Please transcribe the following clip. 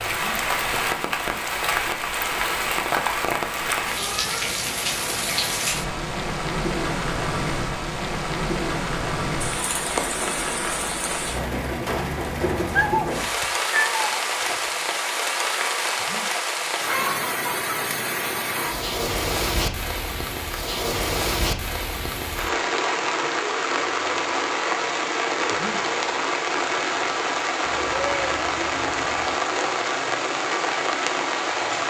(no speech)